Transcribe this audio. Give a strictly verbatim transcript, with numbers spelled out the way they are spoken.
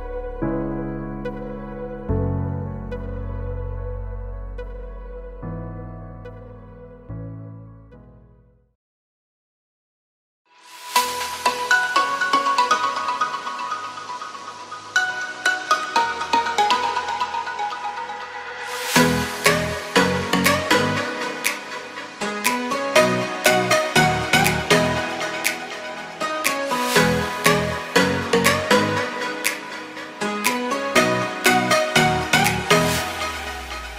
(no speech)